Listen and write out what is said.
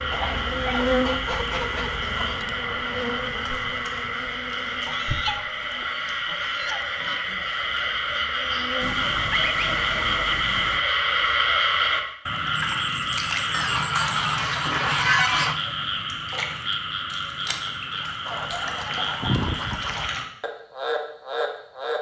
(no speech)